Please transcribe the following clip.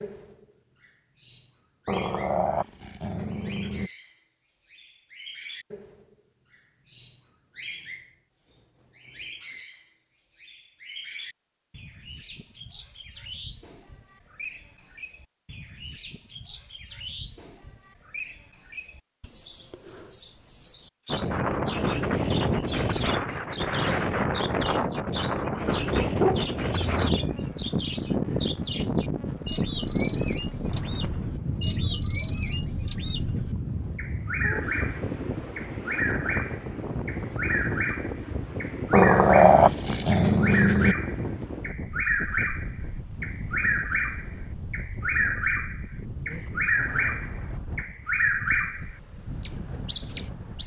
(no speech)